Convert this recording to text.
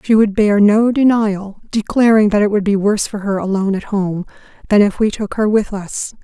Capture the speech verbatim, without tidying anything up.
She would bear no denial, declaring that it would be worse for her alone at home than if we took her with us,